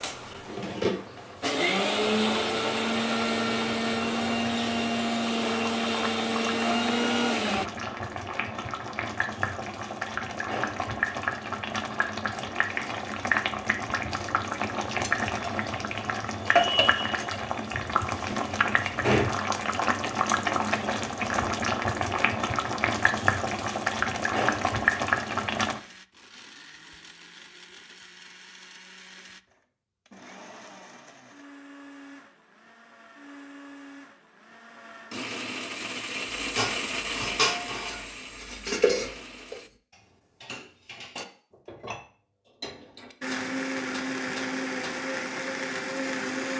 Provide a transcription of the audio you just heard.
(no speech)